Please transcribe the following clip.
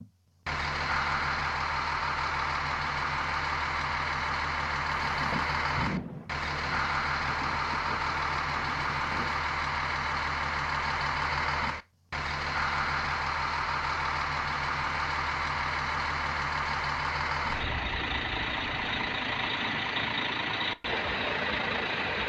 (no speech)